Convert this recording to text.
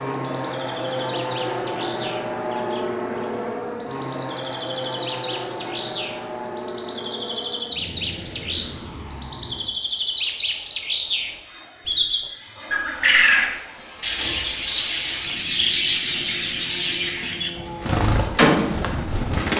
(no speech)